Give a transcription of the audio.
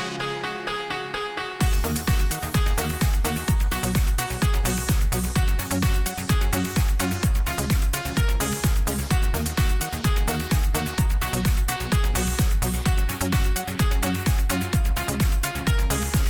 (no speech)